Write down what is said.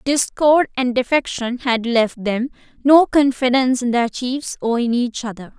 Discord and defection had left them no confidence in their chiefs or in each other.